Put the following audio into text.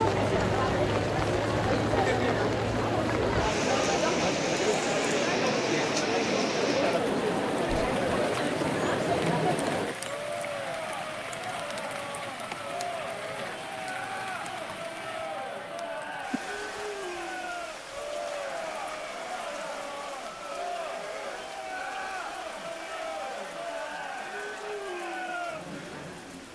(no speech)